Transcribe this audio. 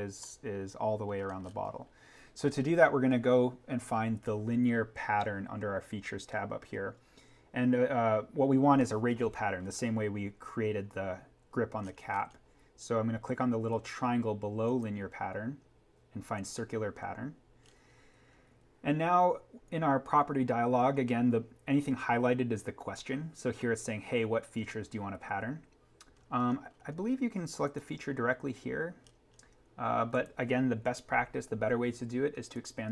is all the way around the bottle. So to do that, we're going to go and find the linear pattern under our features tab up here. And what we want is a radial pattern, the same way we created the grip on the cap. So I'm going to click on the little triangle below linear pattern and find circular pattern. And now in our property dialog, again, anything highlighted is the question. So here it's saying, hey, what features do you want to pattern? I believe you can select the feature directly here. But again, the best practice, the better way to do it is to expand